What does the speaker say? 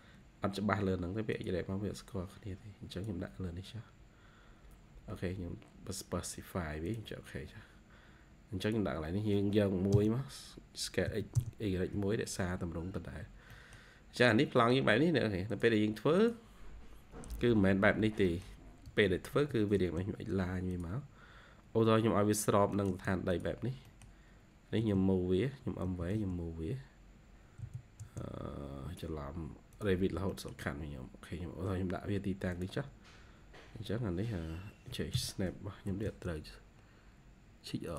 ăn cho ba lần nắng tới vậy để bao việc score này thì chẳng nhầm đã lần đi sao ok nhưng specify biết cho ok chắc nhầm đã lại nó dân muối mà scale y muối để xa tầm rung tận đại cha nít lòng như vậy ní nữa thì nó phải đi phớ cứ mền bẹp đi thì về để phớ cứ về điểm này là như máu ô thôi nhưng mà vì stop nâng than đầy bẹp ní đấy nhầm màu vía nhầm âm vế nhầm màu vía cho làm Revit là hột sẵn khăn mình nhầm ok nhầm ô thôi nhầm đã về titan đi chắc là đấy là chạy snap nhầm điện trời chị ở